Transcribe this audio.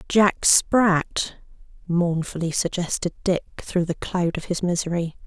Jack Sprat, mournfully suggested Dick through the cloud of his misery.